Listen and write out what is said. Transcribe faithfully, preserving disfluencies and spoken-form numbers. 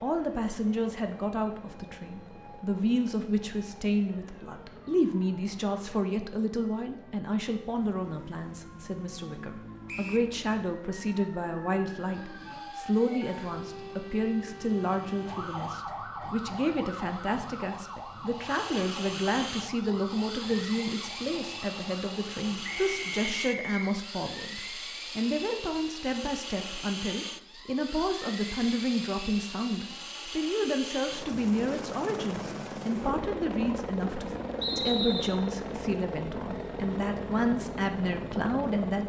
All the passengers had got out of the train, the wheels of which were stained with blood. "Leave me these charts for yet a little while, and I shall ponder on our plans," said Mister Wicker. A great shadow, preceded by a wild light, slowly advanced, appearing still larger through the mist, which gave it a fantastic aspect. The travellers were glad to see the locomotive resume its place at the head of the train. Frisk gestured Amos forward, and they went on step by step until, in a pause of the thundering dropping sound, they knew themselves to be near its origins, and parted the reeds enough to fall. Elbert Jones, Celia went on, and that once Abner Cloud, and that